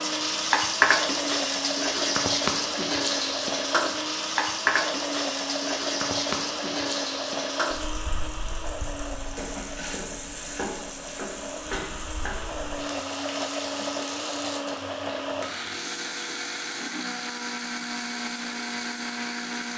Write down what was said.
(no speech)